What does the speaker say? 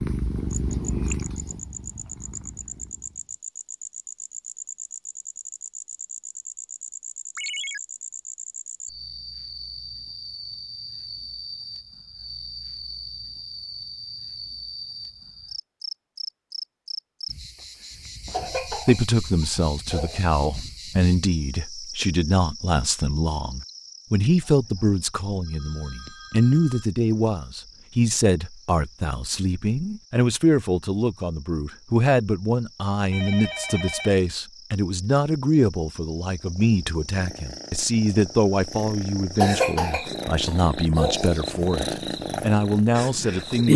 They betook themselves to the cow, and indeed, she did not last them long. When he felt the birds calling in the morning, and knew that the day was, he said, "Art thou sleeping?" And it was fearful to look on the brute, who had but one eye in the midst of its face, and it was not agreeable for the like of me to attack him. I see that though I follow you vengefully, I shall not be much better for it, and I will now set a thing